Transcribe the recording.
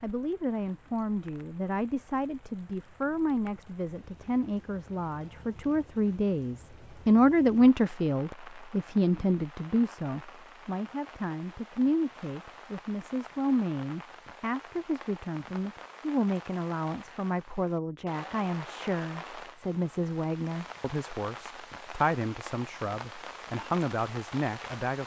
I believe that I informed you that I decided to defer my next visit to 10 Acres Lodge for 2 or 3 days, in order that Winterfield, if he intended to do so, might have time to communicate with Mrs. Romaine after his return from the... "You will make an allowance for my poor little Jack, I am sure," said Mrs. Wagner. His horse, tied him to some shrub, and hung about his neck a bag of